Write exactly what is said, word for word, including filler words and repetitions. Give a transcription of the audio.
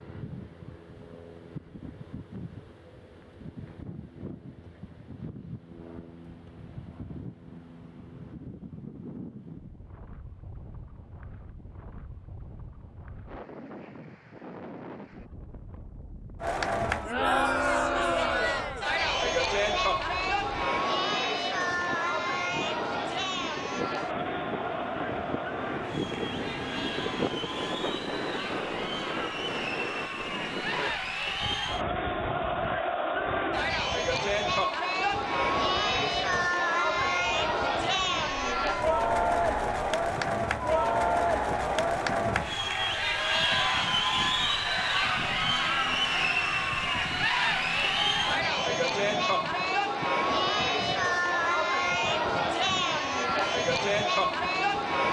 Gentle.